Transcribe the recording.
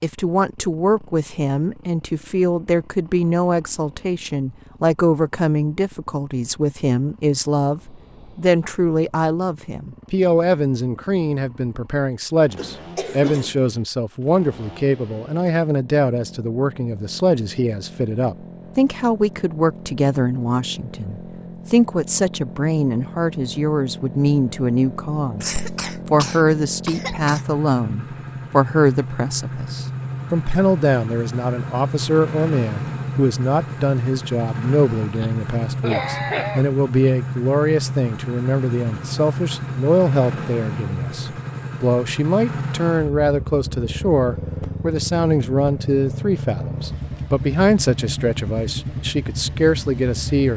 if to want to work with him and to feel there could be no exaltation like overcoming difficulties with him is love, then truly I love him. P.O. Evans and Crean have been preparing sledges. Evans shows himself wonderfully capable, and I haven't a doubt as to the working of the sledges he has fitted up. Think how we could work together in Washington. Think what such a brain and heart as yours would mean to a new cause. For her the steep path alone, for her the precipice. From Pennell down, there is not an officer or man who has not done his job nobly during the past weeks, and it will be a glorious thing to remember the unselfish, loyal help they are giving us. Blow, she might turn rather close to the shore, where the soundings run to 3 fathoms, but behind such a stretch of ice she could scarcely get a sea or